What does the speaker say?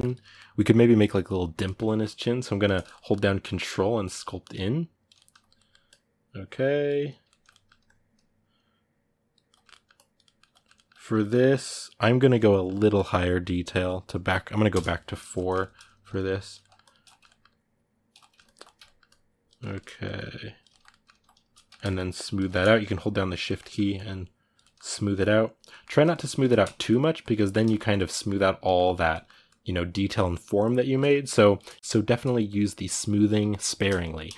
We could maybe make like a little dimple in his chin. So I'm going to hold down Control and sculpt in. Okay. For this, I'm going to go a little higher detail to back. I'm going to go back to 4 for this. Okay. And then smooth that out. You can hold down the Shift key and smooth it out. Try not to smooth it out too much, because then you kind of smooth out all that, you know, detail and form that you made. So definitely use the smoothing sparingly.